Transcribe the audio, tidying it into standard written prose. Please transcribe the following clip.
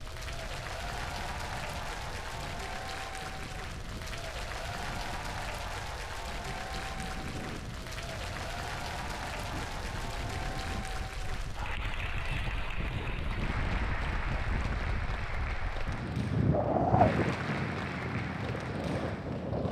(no speech)